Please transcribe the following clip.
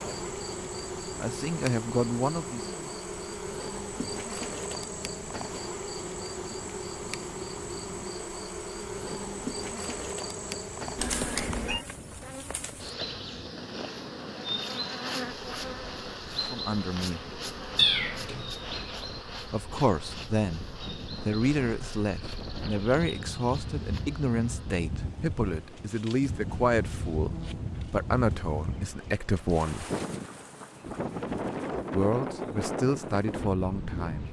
I think I have got one of these. From under me. Of course, then, the reader is left in a very exhausted and ignorant state. Hippolyte is at least a quiet fool, but Anatole is an active one. Worlds were still studied for a long time.